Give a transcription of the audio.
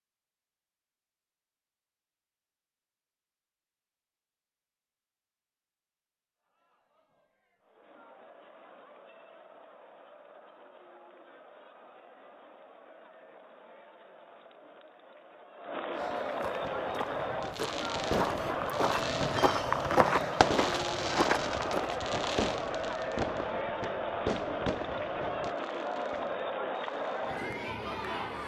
(no speech)